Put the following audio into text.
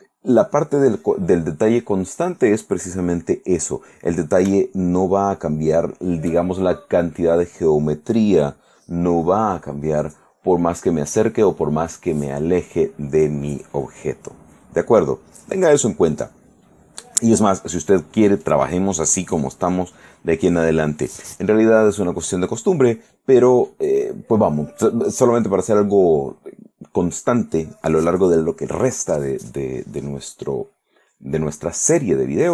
La parte del detalle constante es precisamente eso. El detalle no va a cambiar, digamos, la cantidad de geometría no va a cambiar por más que me acerque o por más que me aleje de mi objeto. ¿De acuerdo? Tenga eso en cuenta. Y es más, si usted quiere, trabajemos así como estamos de aquí en adelante. En realidad es una cuestión de costumbre, pero pues vamos, solamente para hacer algo constante a lo largo de lo que resta de nuestra serie de videos.